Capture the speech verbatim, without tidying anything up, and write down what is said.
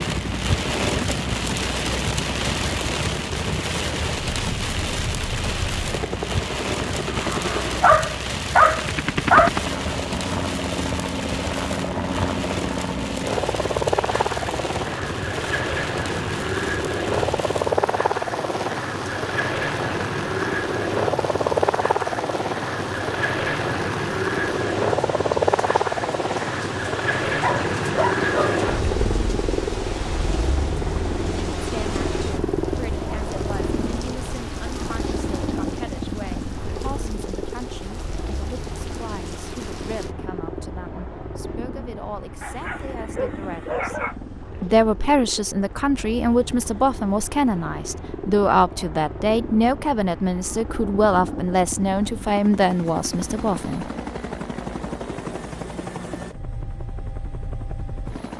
There were parishes in the country in which Mister Boffin was canonized, though up to that date no cabinet minister could well have been less known to fame than was Mister Boffin.